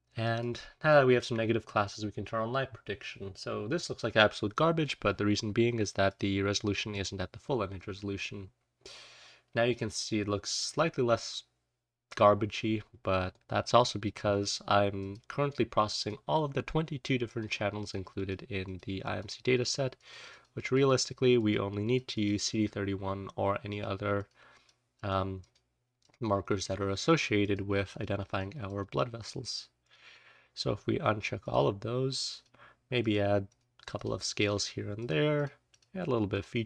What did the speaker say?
And now that we have some negative classes, we can turn on live prediction. So this looks like absolute garbage, but the reason being is that the resolution isn't at the full image resolution. Now you can see it looks slightly less garbagey, but that's also because I'm currently processing all of the 22 different channels included in the IMC dataset, which realistically we only need to use CD31 or any other markers that are associated with identifying our blood vessels. So if we uncheck all of those, maybe add a couple of scales here and there, add a little bit of feature